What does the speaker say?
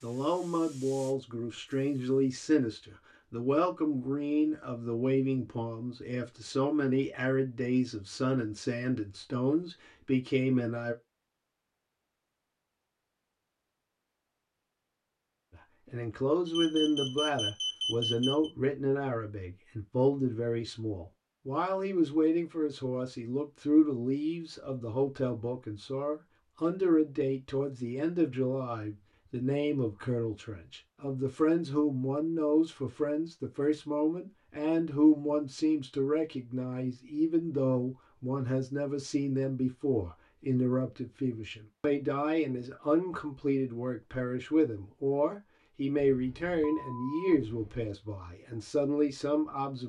The low mud walls grew strangely sinister. The welcome green of the waving palms, after so many arid days of sun and sand and stones, became an and enclosed within the bladder was a note written in Arabic and folded very small. While he was waiting for his horse, he looked through the leaves of the hotel book and saw under a date towards the end of July the name of Colonel Trench. Of the friends whom one knows for friends the first moment, and whom one seems to recognize even though one has never seen them before, interrupted Feversham. He may die and his uncompleted work perish with him, or he may return and years will pass by, and suddenly some observation